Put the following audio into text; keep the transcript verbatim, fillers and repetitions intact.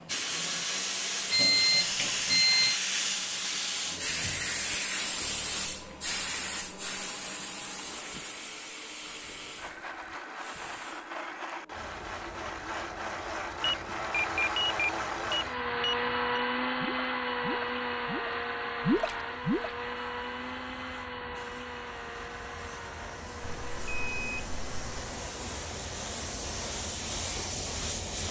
(no speech)